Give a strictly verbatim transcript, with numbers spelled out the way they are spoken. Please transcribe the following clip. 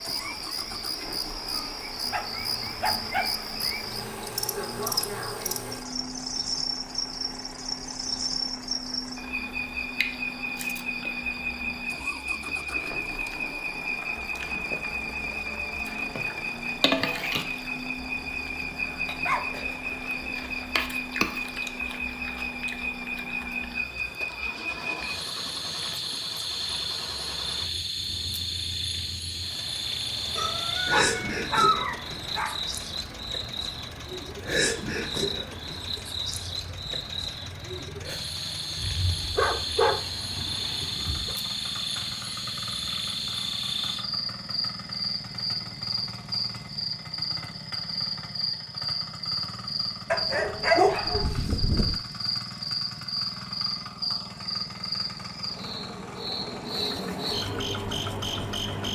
(no speech)